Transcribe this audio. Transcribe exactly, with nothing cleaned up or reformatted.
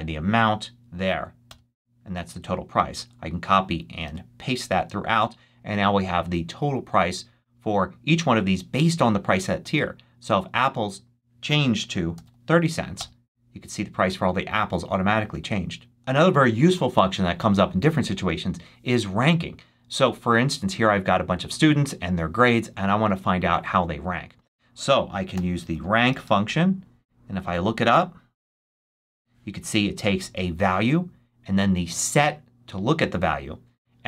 the amount there. And that's the total price. I can copy and paste that throughout, and now we have the total price for each one of these based on the price that's here. So if apples changed to thirty cents, you can see the price for all the apples automatically changed. Another very useful function that comes up in different situations is ranking. So for instance here I've got a bunch of students and their grades and I want to find out how they rank. So I can use the rank function, and if I look it up you can see it takes a value and then the set to look at the value.